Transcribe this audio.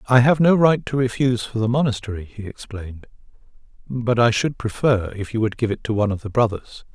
I have no right to refuse for the monastery, he explained. But I should prefer if you would give it to one of the brothers.